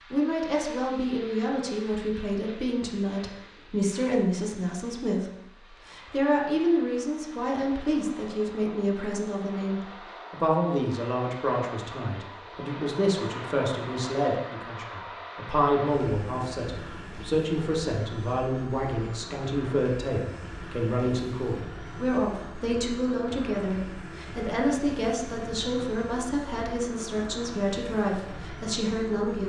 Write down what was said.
We might as well be in reality what we played at being tonight, Mr. and Mrs. Nelson Smith. There are even reasons why I'm pleased that you've made me a present of the name. Above all these, a large branch was tied, and it was this which at first had misled Lukashka. A pied mongrel, half-setting, searching for a scent and violently wagging its scanty furred tail, came running to the corner. We're off. They two will go together. And Annesley guessed that the chauffeur must have had his instructions where to drive, as she heard none given.